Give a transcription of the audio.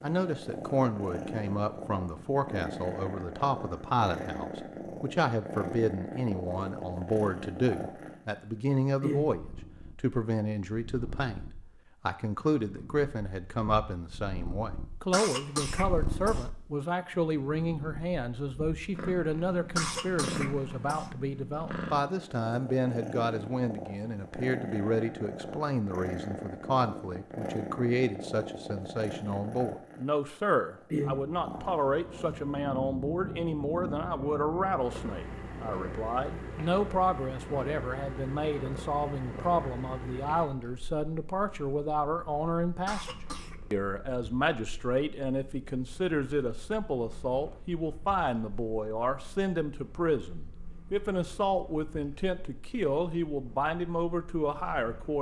I noticed that cornwood came up from the forecastle over the top of the pilot house, which I have forbidden anyone on board to do at the beginning of the voyage to prevent injury to the paint. I concluded that Griffin had come up in the same way. Chloe, the colored servant, was actually wringing her hands as though she feared another conspiracy was about to be developed. By this time, Ben had got his wind again and appeared to be ready to explain the reason for the conflict which had created such a sensation on board. No, sir. I would not tolerate such a man on board any more than I would a rattlesnake, I replied. No progress whatever had been made in solving the problem of the islander's sudden departure without her owner and passenger. As magistrate, and if he considers it a simple assault, he will fine the boy or send him to prison. If an assault with intent to kill, he will bind him over to a higher court